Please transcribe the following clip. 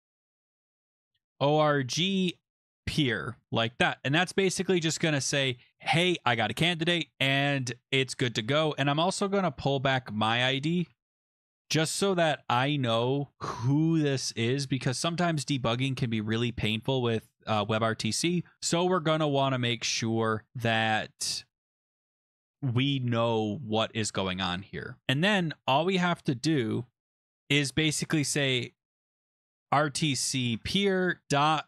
org peer like that. And that's basically just going to say, hey, I got a candidate and it's good to go. And I'm also going to pull back my ID just so that I know who this is, because sometimes debugging can be really painful with WebRTC. So we're going to want to make sure that we know what is going on here. And then all we have to do is basically say RTC peer dot